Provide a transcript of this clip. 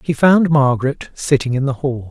He found Margaret sitting in the hall.